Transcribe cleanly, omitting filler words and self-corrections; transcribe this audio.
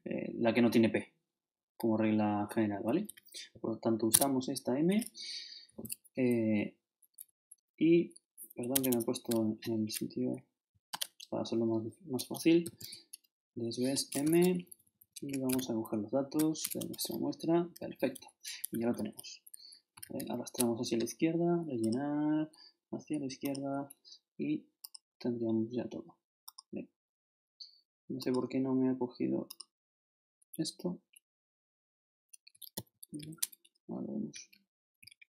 la que no tiene P, como regla general, ¿vale? Por lo tanto, usamos esta M y, perdón que me he puesto en el sitio para hacerlo más fácil, desves M y vamos a coger los datos de nuestra muestra, perfecto, y ya lo tenemos. Arrastramos hacia la izquierda, rellenar hacia la izquierda y tendríamos ya todo. Bien. No sé por qué no me ha cogido esto. Ahora vemos.